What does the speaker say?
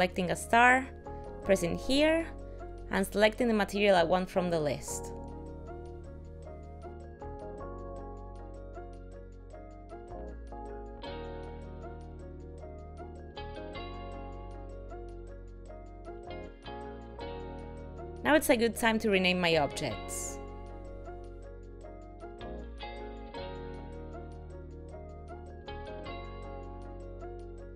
selecting a star, pressing here, and selecting the material I want from the list. Now it's a good time to rename my objects.